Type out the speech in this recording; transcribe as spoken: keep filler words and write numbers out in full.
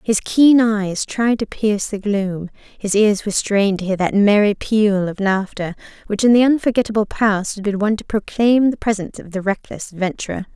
His keen eyes tried to pierce the gloom. His ears were strained to hear that merry peal of laughter, which in the unforgettable past had been one to proclaim the presence of the reckless adventurer.